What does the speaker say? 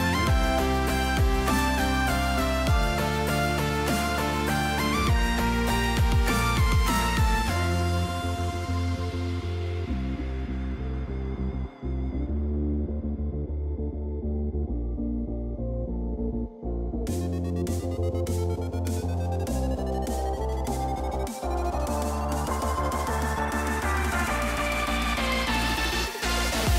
(no speech)